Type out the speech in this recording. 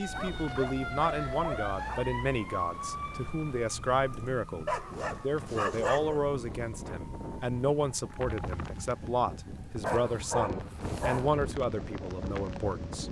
These people believe not in one God, but in many gods, to whom they ascribed miracles. Therefore they all arose against him, and no one supported him except Lot, his brother's son, and 1 or 2 other people of no importance.